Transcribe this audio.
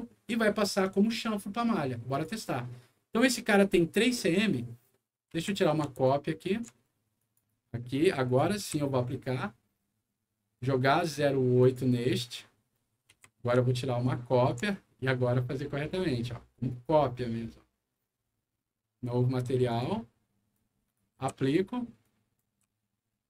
e vai passar como chanfro para malha. Bora testar. Então esse cara tem 3 cm. Deixa eu tirar uma cópia aqui. Aqui, agora sim eu vou aplicar. Jogar 0,8 neste. Agora eu vou tirar uma cópia e agora fazer corretamente, ó. Cópia mesmo. Novo material. Aplico.